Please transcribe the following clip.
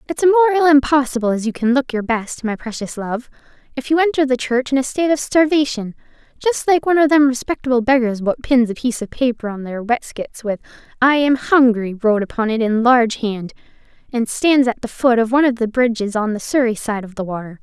It's more impossible as you can look your best, my precious love, if you enter the church in a state of starvation, just like one of them respectable beggars what pins a piece of paper on their waistcoats with 'I am hungry' wrote upon it in large hand, and stands at the foot of one of the bridges on the Surrey side of the water.